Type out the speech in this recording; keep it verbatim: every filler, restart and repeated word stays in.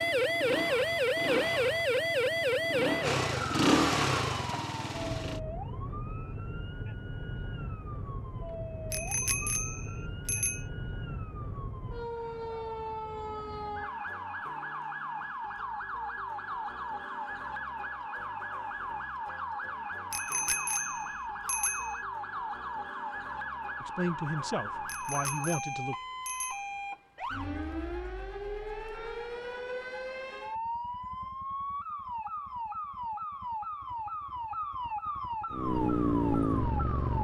Explained to himself why he wanted to look.